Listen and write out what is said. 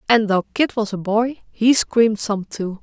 And though Kit was a boy, he screamed some too.